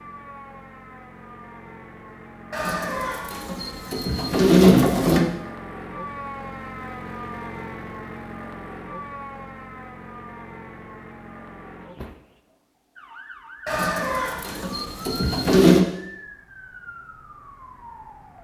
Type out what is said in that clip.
(no speech)